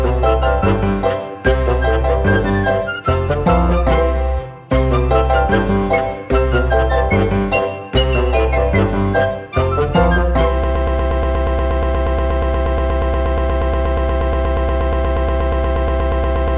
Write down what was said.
(no speech)